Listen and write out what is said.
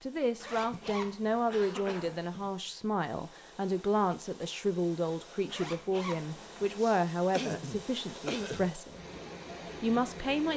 To this Ralph deigned no other rejoinder than a harsh smile and a glance at the shrivelled old creature before him, which were, however, sufficiently expressive. "You must pay my